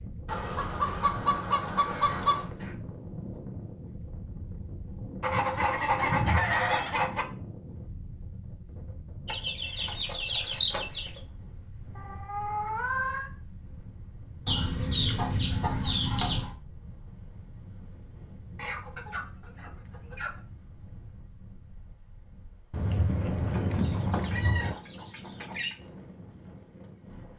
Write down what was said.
(no speech)